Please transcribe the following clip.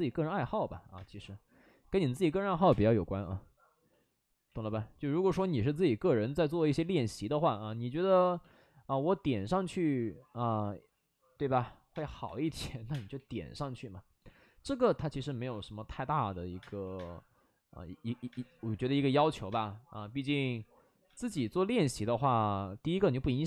自己个人爱好吧啊，其实跟你自己个人爱好比较有关啊，懂了吧？就如果说你是自己个人在做一些练习的话啊，你觉得啊我点上去啊，对吧？会好一点，那你就点上去嘛。这个它其实没有什么太大的一个我觉得一个要求吧啊，毕竟自己做练习的话，第一个你就不影响。